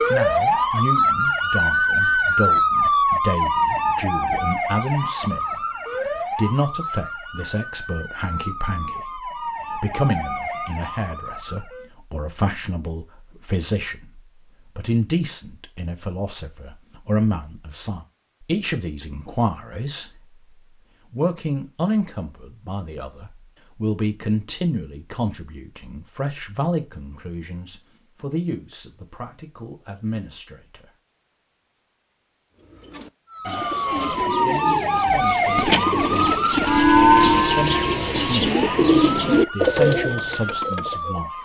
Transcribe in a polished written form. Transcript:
Now, Newton, Darwin, Dalton, Davy, Joule and Adam Smith did not affect this expert hanky-panky, becoming enough in a hairdresser or a fashionable physician, but indecent in a philosopher or a man of science. Each of these inquiries, working unencumbered by the other, will be continually contributing fresh valid conclusions for the use of the practical administrator. The essential substance of life.